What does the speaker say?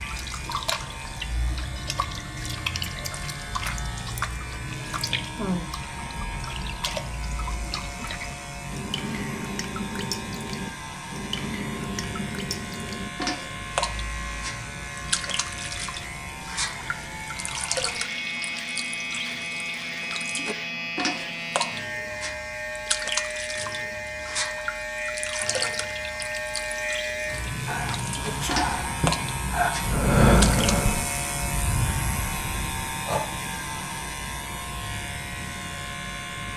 (no speech)